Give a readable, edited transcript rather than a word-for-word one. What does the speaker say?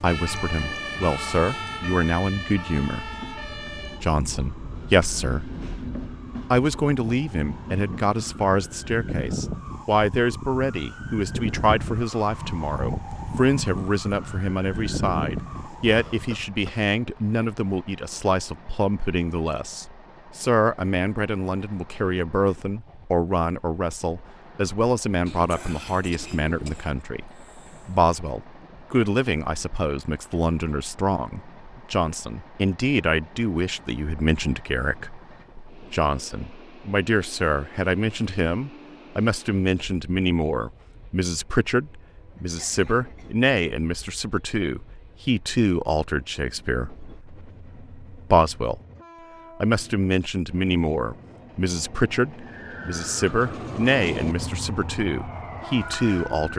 I whispered him. Well, sir, you are now in good humor. Johnson. Yes, sir. I was going to leave him and had got as far as the staircase. Why, there's Baretti, who is to be tried for his life tomorrow. Friends have risen up for him on every side. Yet, if he should be hanged, none of them will eat a slice of plum pudding the less. Sir, a man bred in London will carry a burthen, or run, or wrestle, as well as a man brought up in the hardiest manner in the country. Boswell. Good living, I suppose, makes the Londoners strong. Johnson. Indeed, I do wish that you had mentioned Garrick. Johnson. My dear sir, had I mentioned him, I must have mentioned many more. Mrs. Pritchard, Mrs. Cibber, nay, and Mr. Cibber too. He too altered Shakespeare. Boswell. I must have mentioned many more. Mrs. Pritchard, Mrs. Cibber, nay, and Mr. Cibber too. He too altered